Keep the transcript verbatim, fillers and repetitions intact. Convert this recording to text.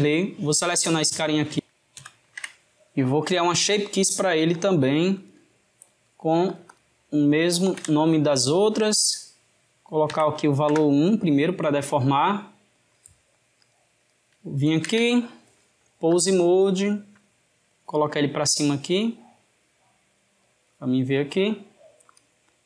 Vou selecionar esse carinha aqui. E vou criar uma shape keys para ele também. Com o mesmo nome das outras. Colocar aqui o valor um primeiro para deformar. Vim aqui. Pose mode. Colocar ele para cima aqui. Para mim ver aqui.